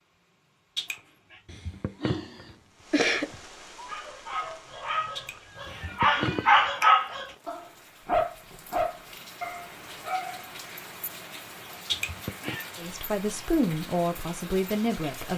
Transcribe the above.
By the spoon, or possibly the niblet of